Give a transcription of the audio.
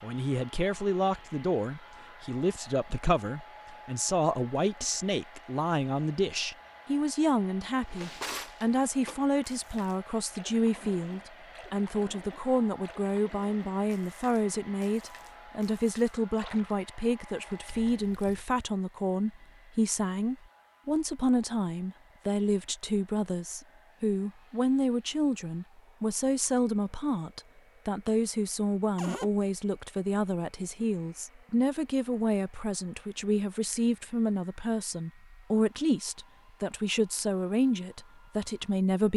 When he had carefully locked the door, he lifted up the cover and saw a white snake lying on the dish. He was young and happy, and as he followed his plough across the dewy field and thought of the corn that would grow by and by in the furrows it made, and of his little black and white pig that would feed and grow fat on the corn, he sang, "Once upon a time there lived 2 brothers, who, when they were children, were so seldom apart that those who saw one always looked for the other at his heels. Never give away a present which we have received from another person, or at least that we should so arrange it that it may never be